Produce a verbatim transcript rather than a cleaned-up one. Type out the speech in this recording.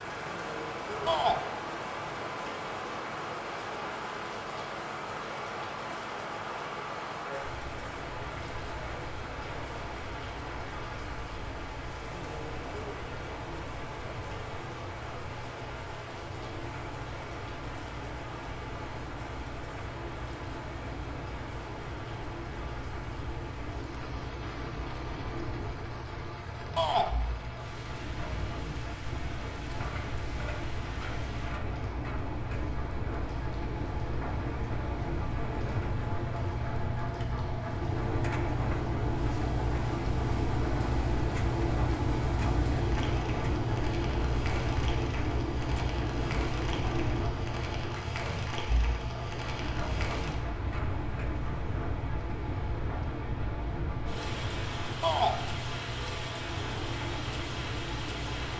Oh. Oh.